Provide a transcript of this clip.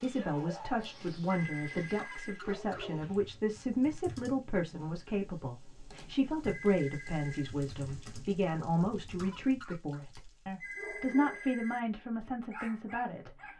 Isabel was touched with wonder at the depths of perception of which this submissive little person was capable. She felt afraid of Pansy's wisdom, began almost to retreat before it. Does not free the mind from a sense of things about it,